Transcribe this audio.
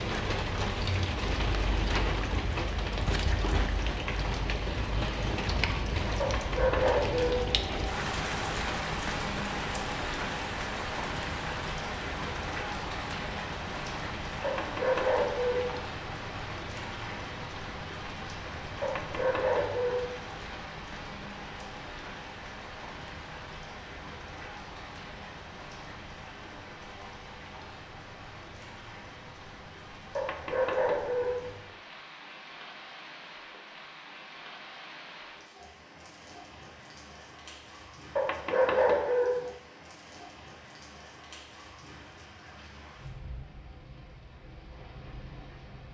(no speech)